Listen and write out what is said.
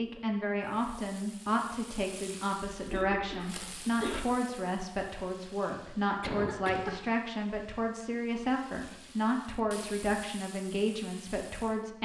and very often ought to take the opposite direction, not towards rest but towards work, not towards light distraction but towards serious effort, not towards reduction of engagements but towards